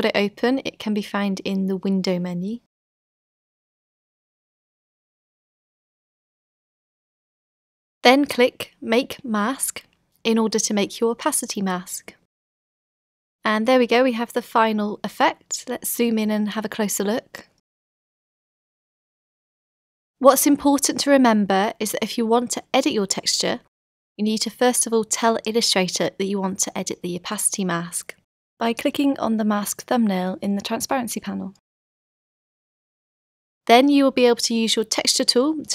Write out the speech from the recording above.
it open, it can be found in the window menu. Then click Make Mask in order to make your opacity mask. And there we go, we have the final effect. Let's zoom in and have a closer look. What's important to remember is that if you want to edit your texture, you need to first of all tell Illustrator that you want to edit the opacity mask by clicking on the mask thumbnail in the transparency panel. Then you will be able to use your texture tool